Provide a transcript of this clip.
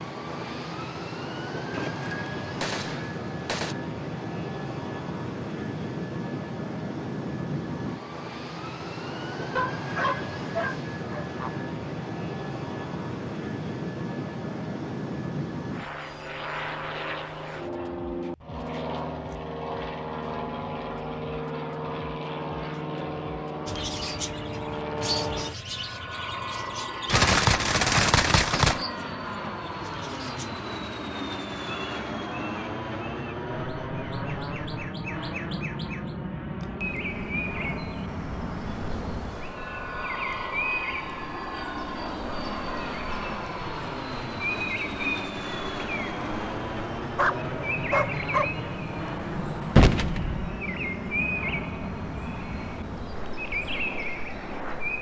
(no speech)